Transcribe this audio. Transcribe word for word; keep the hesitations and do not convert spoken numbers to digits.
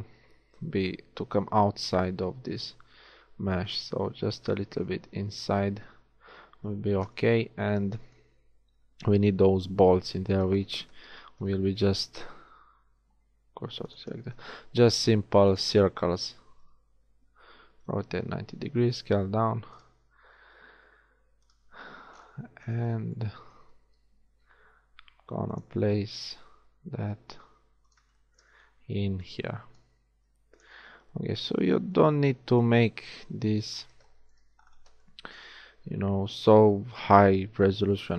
be to come outside of this mesh, so just a little bit inside will be okay. And we need those bolts in there, which will be just, of course, how to select that, just simple circles. Rotate ninety degrees, scale down, and gonna place that in here. Okay, so you don't need to make this, you know, so high resolution.